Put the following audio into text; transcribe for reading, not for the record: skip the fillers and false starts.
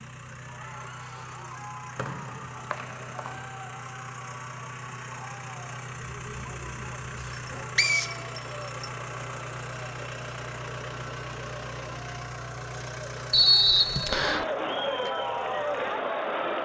(no speech)